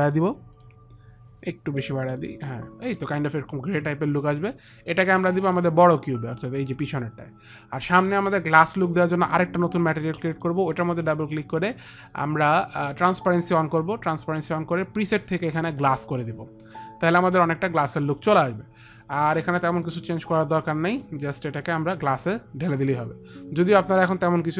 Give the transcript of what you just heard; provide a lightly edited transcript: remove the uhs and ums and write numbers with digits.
দিব, একটু বেশি বাড়া দিই, হ্যাঁ এই তো কাইন্ড অফ এরকম গ্রে টাইপের লুক আসবে। এটাকে আমরা দিব আমাদের বড় কিউবে, অর্থাৎ এই যে পিছনেরটায়। আর সামনে আমাদের গ্লাস লুক দেওয়ার জন্য আরেকটা নতুন ম্যাটেরিয়াল ক্রিয়েট করবো, ওটার মধ্যে ডাবল ক্লিক করে আমরা ট্রান্সপারেন্সি অন করবো। ট্রান্সপারেন্সি অন করে প্রিসেট থেকে এখানে গ্লাস করে দিব, তাহলে আমাদের অনেকটা গ্লাসের লুক চলে আসবে। আর এখানে তেমন কিছু চেঞ্জ করার দরকার নেই, জাস্ট এটাকে আমরা গ্লাসে ঢেলে দিলেই হবে। যদিও আপনারা এখন তেমন কিছু